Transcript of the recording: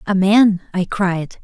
"Amen," I cried.